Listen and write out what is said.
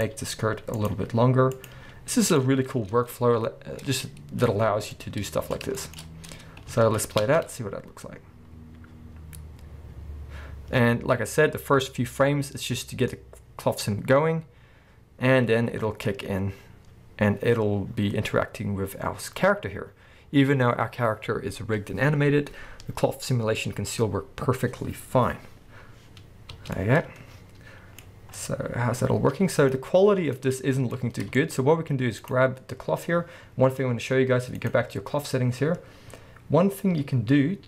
make the skirt a little bit longer. This is a really cool workflow just that allows you to do stuff like this. So let's play that, see what that looks like. And like I said, the first few frames is just to get the cloth sim going, and then it'll kick in and it'll be interacting with our character here. Even though our character is rigged and animated, the cloth simulation can still work perfectly fine. Okay. So how's that all working? So the quality of this isn't looking too good. So what we can do is grab the cloth here. One thing I want to show you guys, if you go back to your cloth settings here, one thing you can do